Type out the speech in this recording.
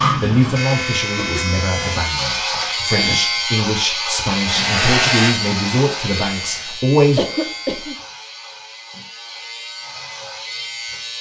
The Newfoundland fishery is never abandoned. French, English, Spanish and Portuguese made resort to the banks, always